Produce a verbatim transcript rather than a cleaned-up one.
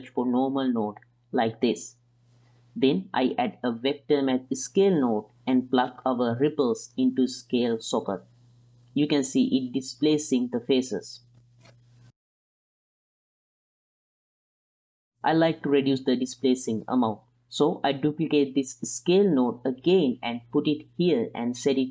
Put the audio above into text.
for normal node like this. Then I add a vector math scale node and plug our ripples into scale socket. You can see it displacing the faces. I like to reduce the displacing amount. So I duplicate this scale node again and put it here and set it